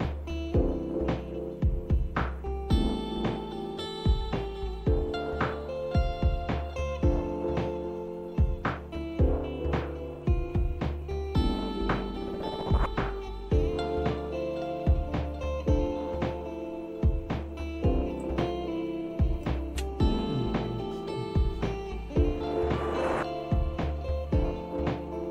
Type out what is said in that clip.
(no speech)